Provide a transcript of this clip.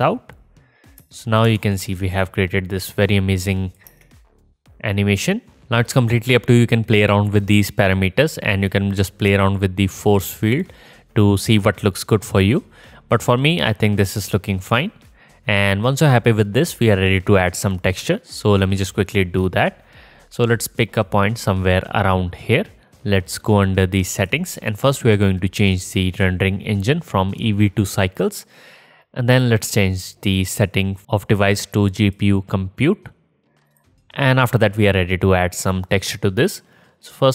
out. So now you can see we have created this very amazing animation. Now it's completely up to you. You can play around with these parameters and you can just play around with the force field to see what looks good for you. But for me, I think this is looking fine. And once you're happy with this, we are ready to add some texture. So let me just quickly do that. So let's pick a point somewhere around here. Let's go under the settings, and first we are going to change the rendering engine from Eevee to Cycles, and then let's change the setting of device to GPU compute. And after that we are ready to add some texture to this. So first